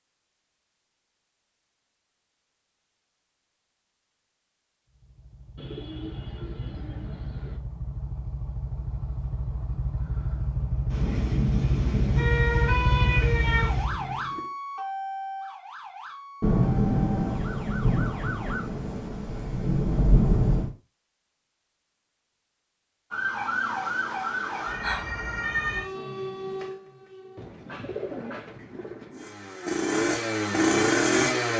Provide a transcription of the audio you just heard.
(no speech)